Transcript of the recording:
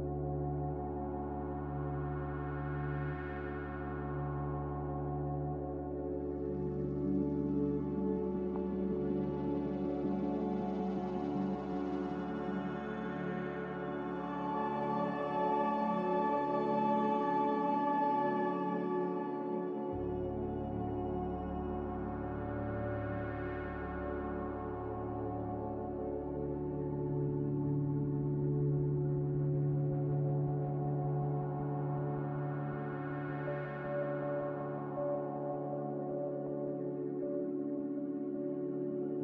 (no speech)